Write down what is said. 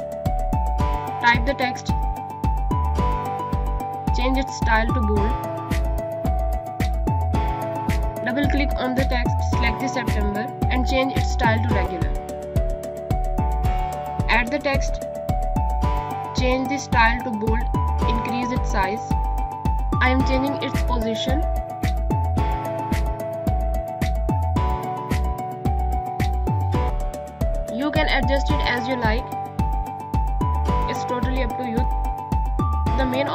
Type the text. Change its style to bold. Double click on the text, select the September and change its style to regular. Add the text. Change the style to bold, increase its size. I am changing its position. You can adjust it as you like. It's totally up to you. The main